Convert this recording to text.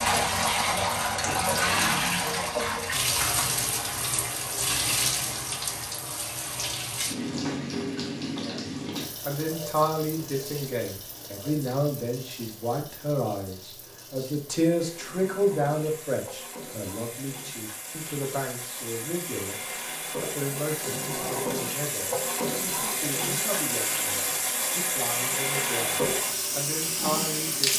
And entirely disengaged. Every now and then she wiped her eyes as the tears trickled down afresh her lovely cheek into the banks of a rivulet, but the emotions were together. She was yet, flying on the ground, and entirely disengaged.